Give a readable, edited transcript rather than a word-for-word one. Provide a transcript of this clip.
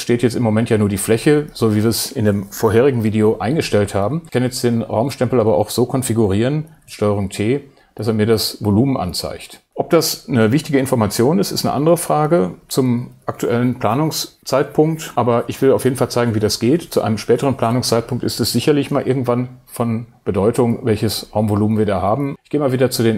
steht jetzt im Moment ja nur die Fläche, so wie wir es in dem vorherigen Video eingestellt haben. Ich kann jetzt den Raumstempel aber auch so konfigurieren, STRG T, dass er mir das Volumen anzeigt. Ob das eine wichtige Information ist, ist eine andere Frage zum aktuellen Planungszeitpunkt. Aber ich will auf jeden Fall zeigen, wie das geht. Zu einem späteren Planungszeitpunkt ist es sicherlich mal irgendwann von Bedeutung, welches Raumvolumen wir da haben. Ich gehe mal wieder zu den